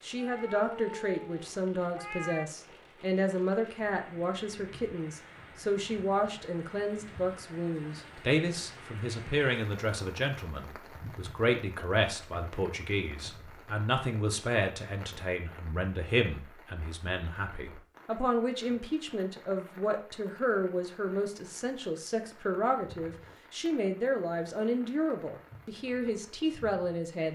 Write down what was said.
She had the doctor trait which some dogs possess, and as a mother cat washes her kittens, so she washed and cleansed Buck's wounds. Davis, from his appearing in the dress of a gentleman, was greatly caressed by the Portuguese, and nothing was spared to entertain and render him and his men happy. Upon which impeachment of what to her was her most essential sex prerogative, she made their lives unendurable. To hear his teeth rattle in his head,